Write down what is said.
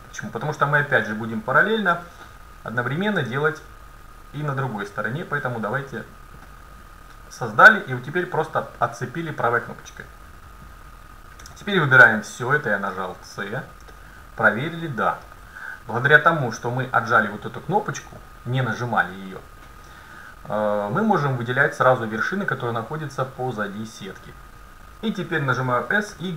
Почему? Потому что мы опять же будем параллельно, одновременно делать и на другой стороне. Поэтому давайте создали и вот теперь просто отцепили правой кнопочкой. Теперь выбираем все это, я нажал C, проверили, да. Благодаря тому, что мы отжали вот эту кнопочку, не нажимали ее, мы можем выделять сразу вершины, которые находятся позади сетки. И теперь нажимаю S и